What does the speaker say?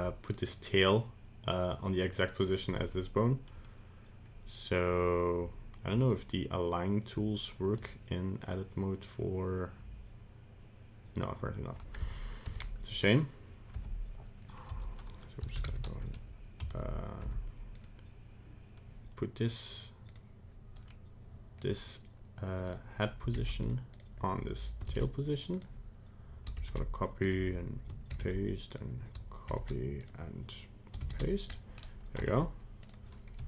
put this tail on the exact position as this bone. So I don't know if the align tools work in edit mode for... No, apparently not. It's a shame. So we're just gonna go and put this head position on this tail position. Just gonna copy and paste and copy and paste. There we go.